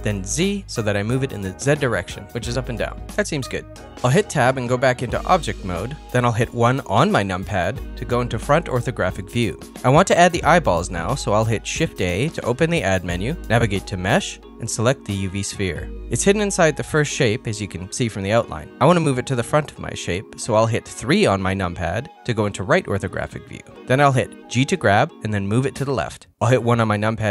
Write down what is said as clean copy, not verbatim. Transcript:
then Z so that I move it in the Z direction, which is up and down. That seems good. I'll hit tab and go back into object mode, then I'll hit 1 on my numpad to go into front orthographic view. I want to add the eyeballs now, so I'll hit Shift A to open the add menu, navigate to mesh, and select the UV sphere. It's hidden inside the first shape, as you can see from the outline. I want to move it to the front of my shape, so I'll hit 3 on my numpad to go into right orthographic view. Then I'll hit G to grab and then move it to the left. I'll hit 1 on my numpad